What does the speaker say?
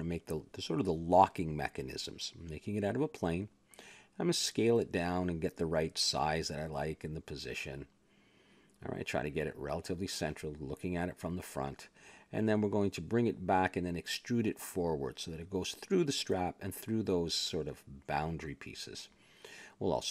make the sort of the locking mechanisms. I'm making it out of a plane. I'm going to scale it down and get the right size that I like and the position. All right, try to get it relatively central, looking at it from the front. And then we're going to bring it back and then extrude it forward so that it goes through the strap and through those sort of boundary pieces. We'll also